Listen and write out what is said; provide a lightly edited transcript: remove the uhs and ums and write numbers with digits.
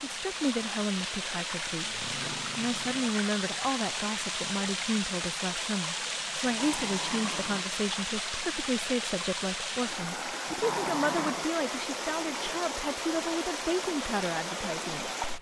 It struck me that Helen must have tried to sleep, and I suddenly remembered all that gossip that Marty Keene told us last summer, so I hastily changed the conversation to a perfectly safe subject like orphans. What do you think a mother would feel like if she found her child tattooed over with a baking powder advertisement?